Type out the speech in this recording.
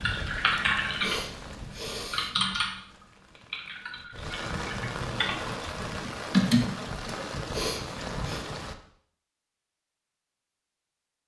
(no speech)